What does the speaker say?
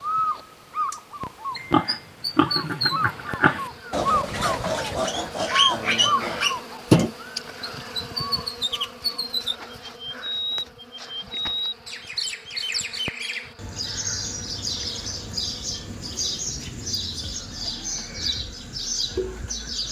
(no speech)